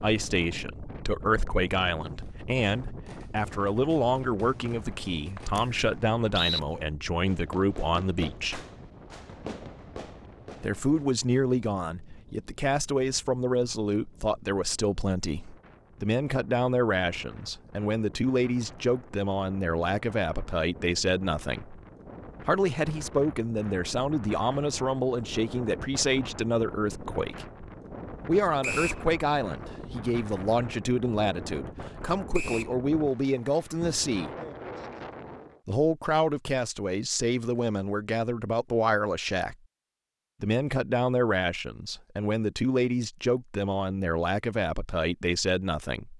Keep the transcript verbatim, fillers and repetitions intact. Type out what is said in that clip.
Ice Station to Earthquake Island, and after a little longer working of the key, Tom shut down the dynamo and joined the group on the beach. Their food was nearly gone, yet the castaways from the Resolute thought there was still plenty. The men cut down their rations, and when the two ladies joked them on their lack of appetite, they said nothing. Hardly had he spoken than there sounded the ominous rumble and shaking that presaged another earthquake. "We are on Earthquake Island," he gave the longitude and latitude. "Come quickly or we will be engulfed in the sea." The whole crowd of castaways, save the women, were gathered about the wireless shack. The men cut down their rations, and when the two ladies joked them on their lack of appetite, they said nothing.